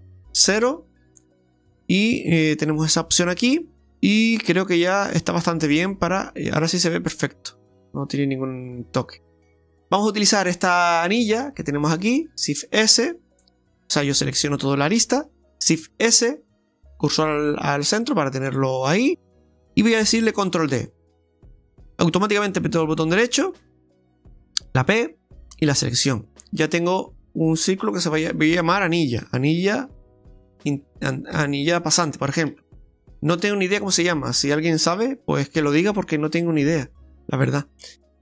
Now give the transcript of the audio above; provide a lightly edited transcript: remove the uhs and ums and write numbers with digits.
0. Y tenemos esa opción aquí. Y creo que ya está bastante bien para... ahora sí se ve perfecto. No tiene ningún toque. Vamos a utilizar esta anilla que tenemos aquí. Shift S. O sea, yo selecciono toda la arista. Shift S. Cursor al centro para tenerlo ahí. Y voy a decirle Control D. Automáticamente aprieto el botón derecho, la P y la selección. Ya tengo un círculo que se voy a llamar anilla. Anilla pasante, por ejemplo. No tengo ni idea cómo se llama. Si alguien sabe, pues que lo diga porque no tengo ni idea, la verdad.